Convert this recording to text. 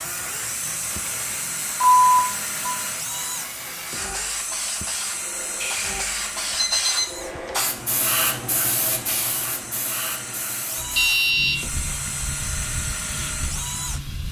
(no speech)